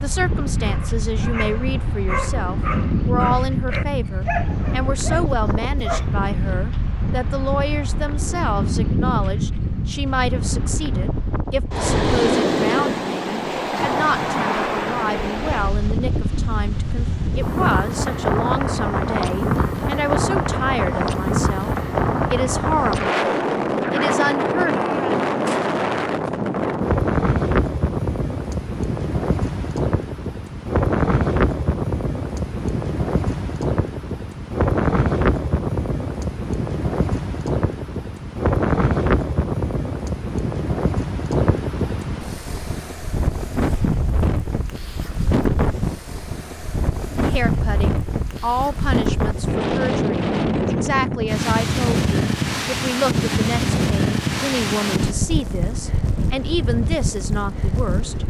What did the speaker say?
The circumstances, as you may read for yourself, were all in her favor, and were so well managed by her that the lawyers themselves acknowledged she might have succeeded if the supposed drowned man had not turned up alive and well in the nick of time to It was such a long summer day, and I was so tired of myself. It is horrible. It is unheard of. Hair-cutting, all punishments for perjury, exactly as I told you. If we looked at the next page, any woman to see this, and even this is not the worst,